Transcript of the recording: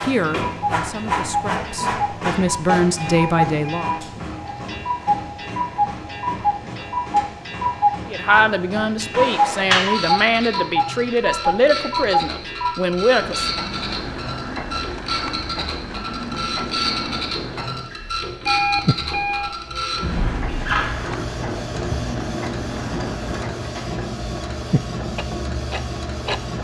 Here are some of the scraps of Miss Burns' day-by-day life. He had hardly begun to speak, saying we demanded to be treated as political prisoners, when Wilkerson...